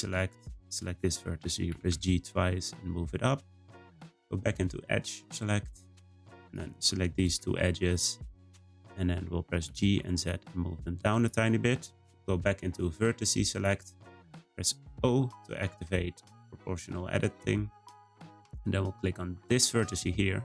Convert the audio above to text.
select this vertex here, press G twice and move it up. Go back into edge select, and then select these two edges, and then we'll press G and Z and move them down a tiny bit. Go back into vertices select, press O to activate proportional editing, and then we'll click on this vertex here